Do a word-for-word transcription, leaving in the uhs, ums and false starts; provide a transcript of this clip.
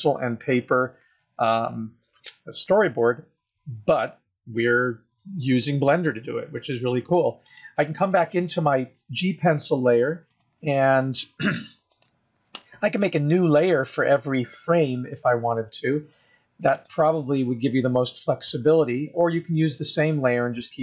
pencil and paper um, storyboard, but we're using Blender to do it, which is really cool. I can come back into my G-Pencil layer, and I can make a new layer for every frame if I wanted to. That probably would give you the most flexibility, or you can use the same layer and just keep